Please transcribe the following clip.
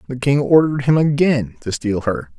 The king ordered him again to steal her.